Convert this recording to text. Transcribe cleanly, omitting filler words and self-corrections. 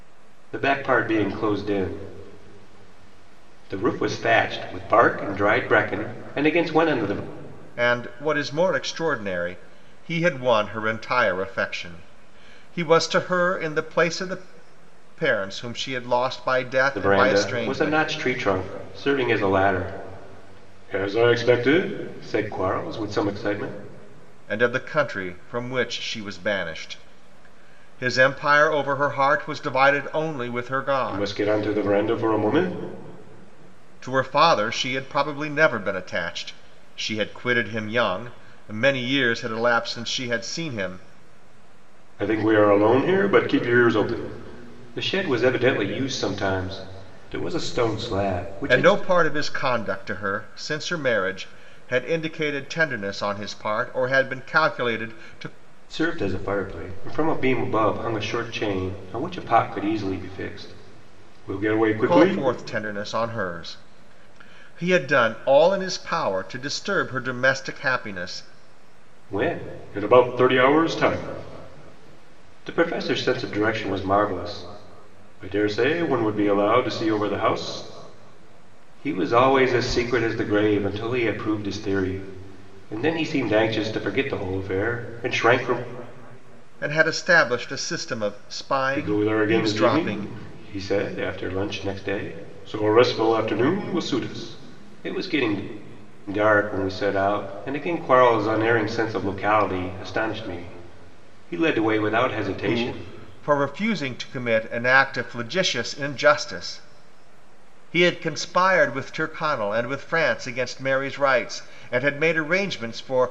the back part being closed in. The roof was thatched with bark and dried bracken, and against one end of the... And, what is more extraordinary, he had won her entire affection. He was to her in the place of the parents whom she had lost by death and by estrangement. Was a notched tree trunk, serving as a ladder. "As I expected," said Quarles with some excitement. And of the country from which she was banished. His empire over her heart was divided only with her God. "You must get onto the veranda for a moment." To her father she had probably never been attached. She had quitted him young, and many years had elapsed since she had seen him. "I think we are alone here, but keep your ears open." The shed was evidently used sometimes. There was a stone slab, and no part of his conduct to her, since her marriage, had indicated tenderness on his part, or had been calculated to... Served as a fireplace, and from a beam above hung a short chain, on which a pot could easily be fixed. "We'll get away quickly." Call forth tenderness on hers. He had done all in his power to disturb her domestic happiness. "When?" "In about 30 hours' time." The professor's sense of direction was marvelous. "I dare say one would be allowed to see over the house." He was always as secret as the grave until he had proved his theory, and then he seemed anxious to forget the whole affair, and shrank from... And had established a system of spying, eavesdropping, he said after lunch next day. "So a restful afternoon will suit us." It was getting dark when we set out, and again Quarles' unerring sense of locality astonished me. He led the way without hesitation. For refusing to commit an act of flagitious injustice. He had conspired with Tyrconnel and with France against Mary's rights, and had made arrangements for